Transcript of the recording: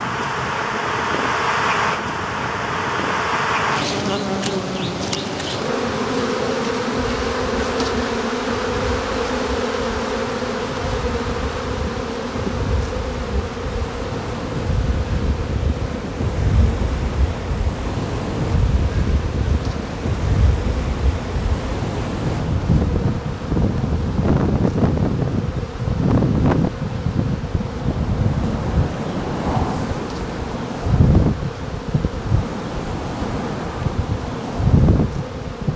(no speech)